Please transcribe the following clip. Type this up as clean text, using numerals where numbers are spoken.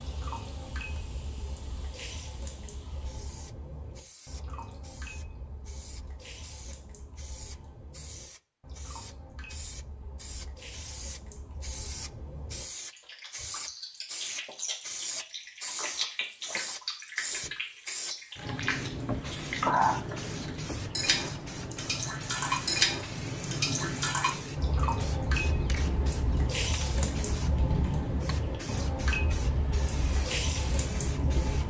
(no speech)